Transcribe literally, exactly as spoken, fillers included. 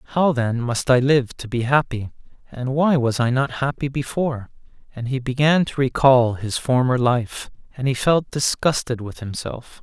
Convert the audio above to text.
How then must I live to be happy? And why was I not happy before? And he began to recall his former life, and he felt disgusted with himself.